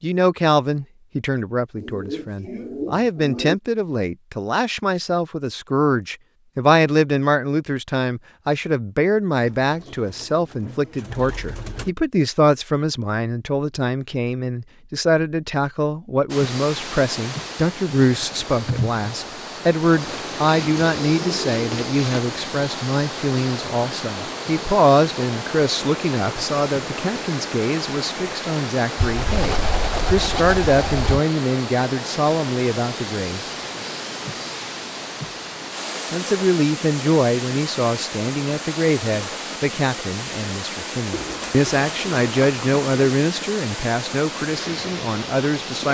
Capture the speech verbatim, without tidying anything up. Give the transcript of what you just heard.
You know, Calvin, he turned abruptly toward his friend, I have been tempted of late to lash myself with a scourge. If I had lived in Martin Luther's time, I should have bared my back to a self-inflicted torture. He put these thoughts from his mind until the time came and decided to tackle what was most pressing. Doctor Bruce spoke at last. Edward, I do not need to say that you have expressed my feelings also. He paused, and Chris, looking up, saw that the captain's gaze was fixed on Zachary Hay. Chris started up and joined the men gathered solemnly about the grave. Sense of relief and joy when he saw standing at the gravehead the captain and Mister Finley. In this action I judged no other minister and passed no criticism on others besides